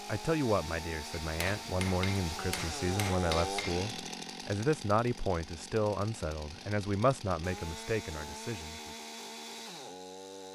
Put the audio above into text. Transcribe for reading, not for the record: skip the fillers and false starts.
"I tell you what, my dear," said my aunt one morning in the Christmas season when I left school, "as this knotty point is still unsettled, and as we must not make a mistake in our decisions,